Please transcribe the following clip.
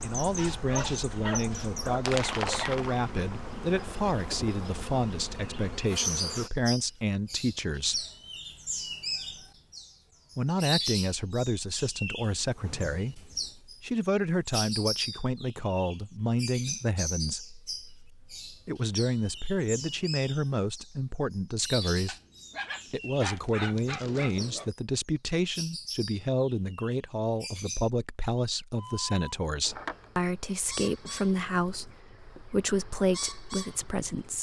In all these branches of learning, her progress was so rapid that it far exceeded the fondest expectations of her parents and teachers. When not acting as her brother's assistant or secretary, she devoted her time to what she quaintly called minding the heavens. It was during this period that she made her most important discoveries. It was accordingly arranged that the disputation should be held in the great hall of the public palace of the senators. To escape from the house, which was plagued with its presence.